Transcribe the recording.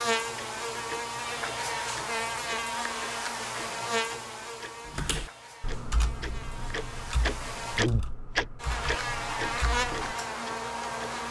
(no speech)